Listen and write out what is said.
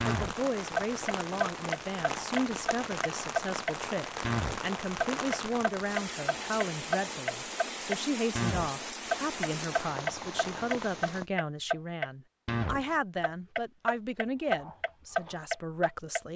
but the boys racing along in advance soon discovered this successful trick and completely swarmed around her, howling dreadfully. So she hastened off, happy in her prize, which she huddled up in her gown as she ran. "I had then, but I've begun again," said Jasper recklessly.